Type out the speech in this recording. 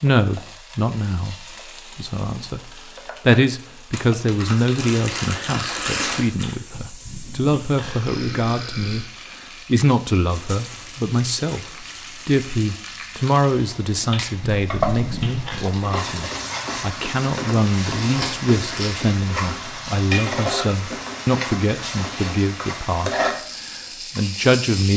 No, not now, was her answer. That is, because there was nobody else in the house but Sweden with her. To love her for her regard to me is not to love her, but myself. Dear P., tomorrow is the decisive day that makes me or mars me. I cannot run the least risk of offending her. I love her so. Do not forget and forgive the past, and judge of me